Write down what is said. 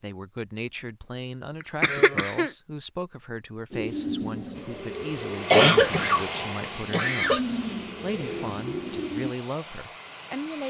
They were good-natured, plain, unattractive girls, who spoke of her to her face as one who could easily be anything to which she might put her name. Lady Fawn did really love her.